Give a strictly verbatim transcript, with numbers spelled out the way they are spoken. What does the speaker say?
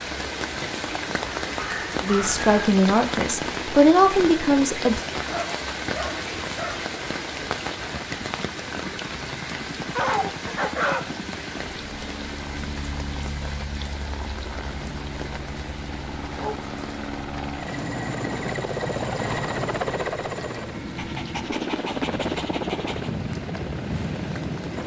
be striking in artist, but it often becomes a